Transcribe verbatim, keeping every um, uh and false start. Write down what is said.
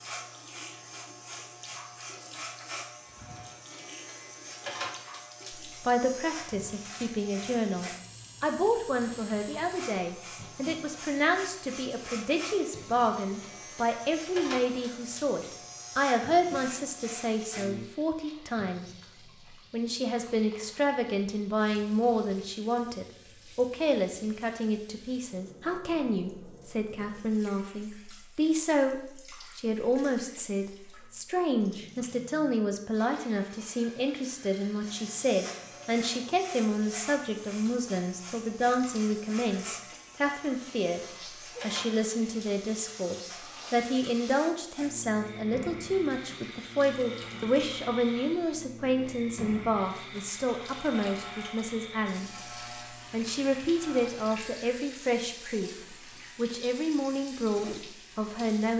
By the practice of keeping a journal. I bought one for her the other day, and it was pronounced to be a prodigious bargain by every lady who saw it. I have heard my sister say so forty times, when she has been extravagant in buying more than she wanted, or careless in cutting it to pieces. "How can you," said Catherine, laughing, "be so—" she had almost said "strange." Mister Tilney was polite enough to seem interested in what she said, and she kept him on the subject of muslins till the dancing recommenced. Catherine feared, as she listened to their discourse, that he indulged himself a little too much with the foible. The wish of a numerous acquaintance in Bath was still uppermost with Missus Allen, and she repeated it after every fresh proof, which every morning brought, of her knowing